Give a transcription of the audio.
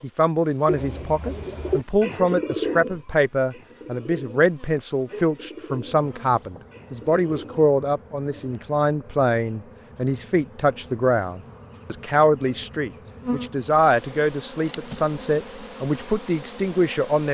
He fumbled in one of his pockets and pulled from it a scrap of paper and a bit of red pencil filched from some carpenter. His body was coiled up on this inclined plane, and his feet touched the ground. Those cowardly streets, which desire to go to sleep at sunset, and which put the extinguisher on their